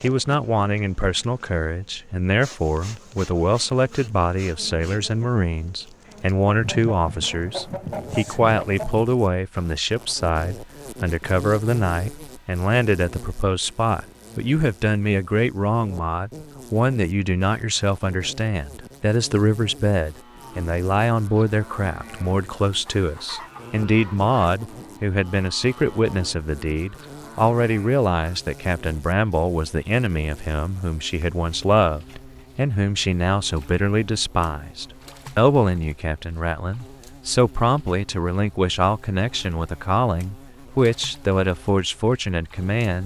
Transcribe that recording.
He was not wanting in personal courage, and therefore, with a well-selected body of sailors and marines, and 1 or 2 officers, he quietly pulled away from the ship's side under cover of the night and landed at the proposed spot. "But you have done me a great wrong, Maud, one that you do not yourself understand. That is the river's bed, and they lie on board their craft, moored close to us." Indeed, Maud, who had been a secret witness of the deed, already realized that Captain Bramble was the enemy of him whom she had once loved, and whom she now so bitterly despised. Noble in you, Captain Rattlin, so promptly to relinquish all connection with a calling which, though it affords fortune and command,